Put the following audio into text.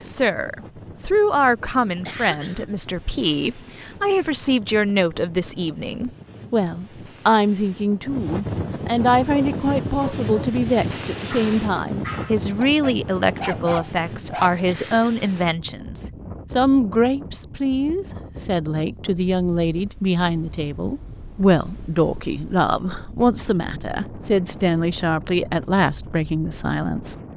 Sir, through our common friend, Mr. P., I have received your note of this evening. Well, I'm thinking too, and I find it quite possible to be vexed at the same time. His really electrical effects are his own inventions. Some grapes, please, said Lake to the young lady behind the table. Well, Dorky, love, what's the matter? Said Stanley sharply, at last breaking the silence.